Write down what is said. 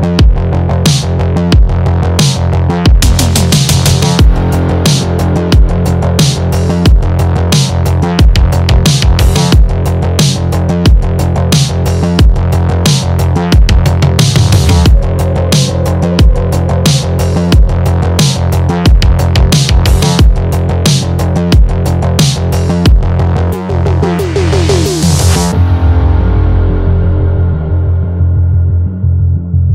(no speech)